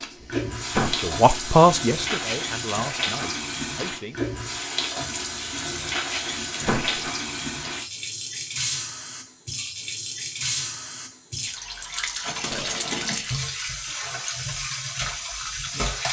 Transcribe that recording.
After walked past yesterday and last night, I think.